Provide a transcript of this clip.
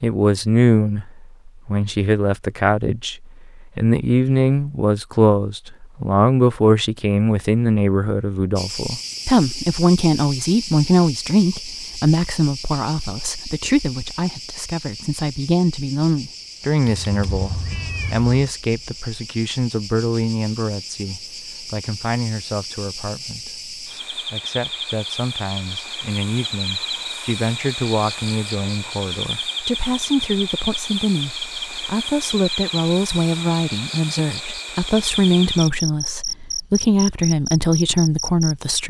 It was noon when she had left the cottage, and the evening was closed long before she came within the neighborhood of Udolpho. Come, if one can't always eat, one can always drink. A maxim of poor Athos, the truth of which I have discovered since I began to be lonely. During this interval, Emily escaped the persecutions of Bertolini and Barezzi by confining herself to her apartment, except that sometimes, in an evening, she ventured to walk in the adjoining corridor. After passing through the Porte Saint-Denis, Athos looked at Raoul's way of riding and observed. Athos remained motionless, looking after him until he turned the corner of the street.